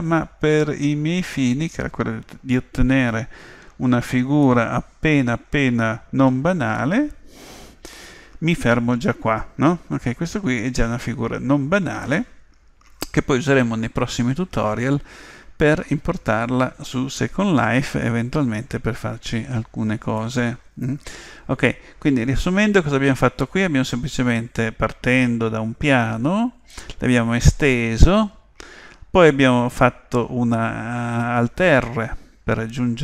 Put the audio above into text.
ma per i miei fini, che era quello di ottenere una figura appena non banale, mi fermo già qua, no? Ok, questo qui è già una figura non banale che poi useremo nei prossimi tutorial per importarla su Second Life, eventualmente per farci alcune cose. Ok, quindi riassumendo, cosa abbiamo fatto qui? Abbiamo semplicemente, partendo da un piano, l'abbiamo esteso, poi abbiamo fatto una Alt R per raggiungere